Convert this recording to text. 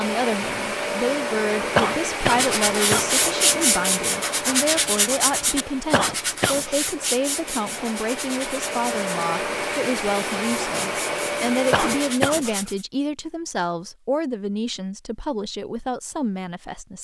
On the other hand, they averred that this private letter was sufficiently binding, and therefore they ought to be content, for if they could save the Count from breaking with his father-in-law, it was well to do so, and that it could be of no advantage either to themselves or the Venetians to publish it without some manifest necessity.